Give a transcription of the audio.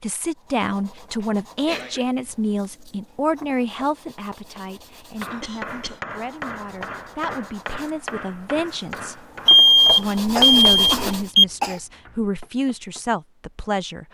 to sit down to one of Aunt Janet's meals in ordinary health and appetite and eat nothing but bread and water, that would be penance with a vengeance. Won no notice from his mistress, who refused herself the pleasure